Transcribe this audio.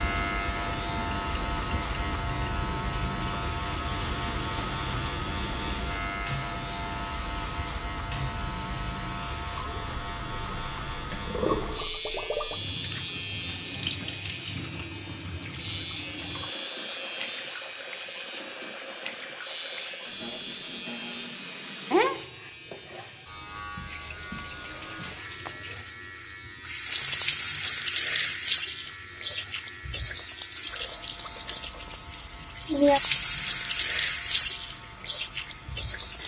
Iya.